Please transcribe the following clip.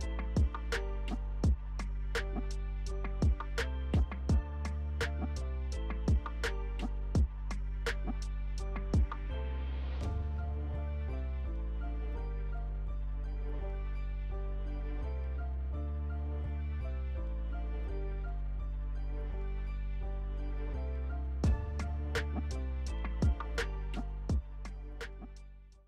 (no speech)